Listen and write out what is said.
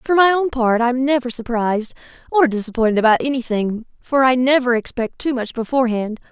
For my own part, I'm never surprised or disappointed about anything, for I never expect too much beforehand.